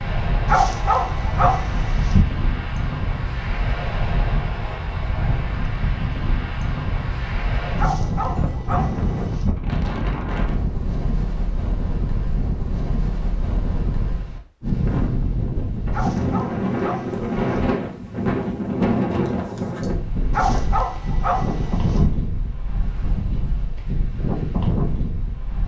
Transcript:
(no speech)